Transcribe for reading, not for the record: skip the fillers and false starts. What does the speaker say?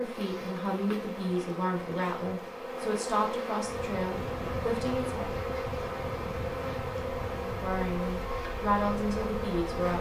her feet and humming with the bees alarmed the rattler, so it stopped across the trail, lifting its head worryingly, rattled until the bees were out